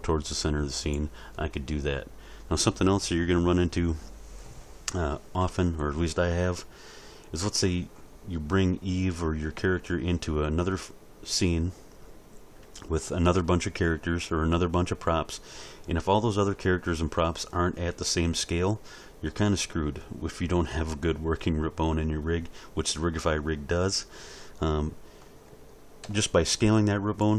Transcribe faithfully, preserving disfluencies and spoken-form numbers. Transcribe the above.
towards the center of the scene, I could do that. Now something else that you're going to run into uh, often, or at least I have, is let's say you bring Eve or your character into another f scene with another bunch of characters or another bunch of props, and if all those other characters and props aren't at the same scale, you're kind of screwed if you don't have a good working bone in your rig, which the Rigify rig does. Um, just by scaling that rip bone,